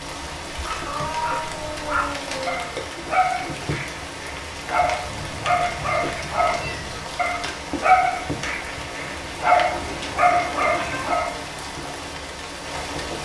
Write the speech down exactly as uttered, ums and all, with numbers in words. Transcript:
(no speech)